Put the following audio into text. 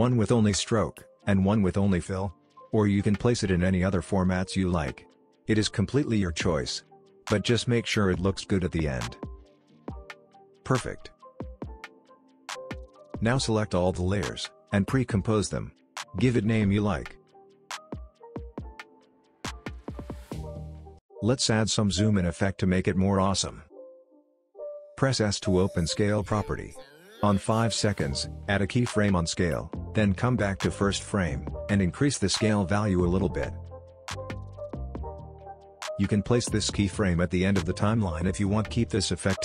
one with only stroke, and one with only fill. Or you can place it in any other formats you like. It is completely your choice. But just make sure it looks good at the end. Perfect. Now select all the layers, and pre-compose them. Give it name you like. Let's add some zoom in effect to make it more awesome. Press S to open scale property. On 5 seconds, add a keyframe on scale, then come back to first frame, and increase the scale value a little bit. You can place this keyframe at the end of the timeline if you want to keep this effect